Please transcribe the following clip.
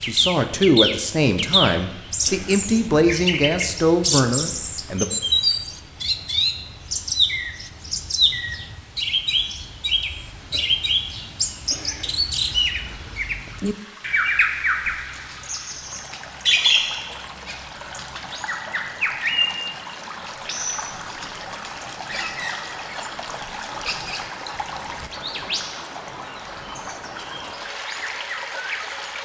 She saw too at the same time the empty blazing gas stove burner and the